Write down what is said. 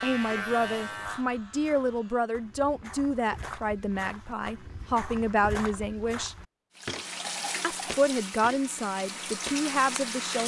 "Oh, my brother, my dear little brother, don't do that," cried the magpie, hopping about in his anguish. As Foot had got inside, the two halves of the shell